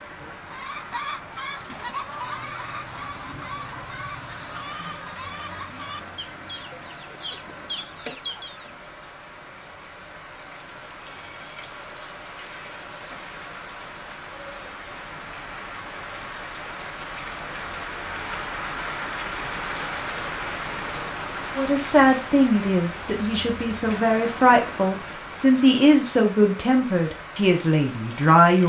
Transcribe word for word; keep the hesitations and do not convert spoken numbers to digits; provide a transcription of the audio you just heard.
What a sad thing it is that he should be so very frightful, since he is so good-tempered. Yes, lady, dry your